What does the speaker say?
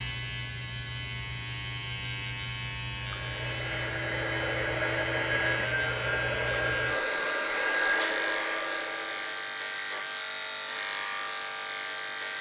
(no speech)